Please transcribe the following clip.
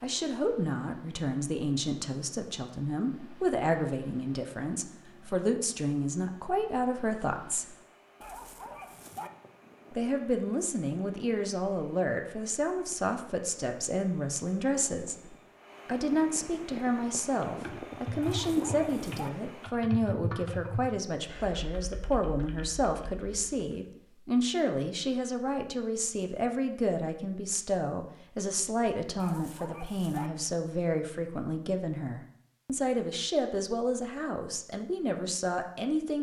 "I should hope not," returns the ancient toast of Cheltenham, with aggravating indifference, for lute-string is not quite out of her thoughts. They have been listening with ears all alert for the sound of soft footsteps and rustling dresses. "I did not speak to her myself. I commissioned Zebby to do it, for I knew it would give her quite as much pleasure as the poor woman herself could receive, and surely she has a right to receive every good I can bestow as a slight atonement for the pain I have so very frequently given her. Inside of a ship as well as a house, and we never saw anything